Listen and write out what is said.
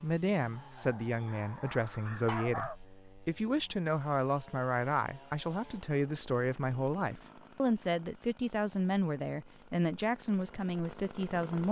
"Madame," said the young man, addressing Zobeida, "if you wish to know how I lost my right eye, I shall have to tell you the story of my whole life." Helen said that 50,000 men were there, and that Jackson was coming with 50,000 more.